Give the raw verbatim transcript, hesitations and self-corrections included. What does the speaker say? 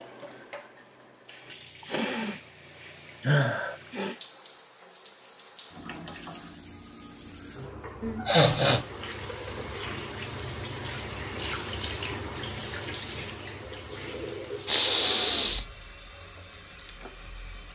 (no speech)